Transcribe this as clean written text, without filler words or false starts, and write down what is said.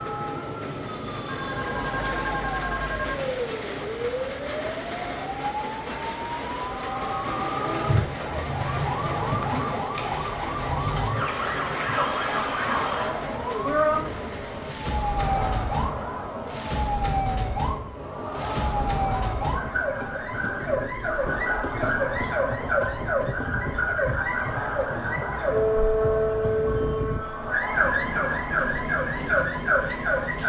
(no speech)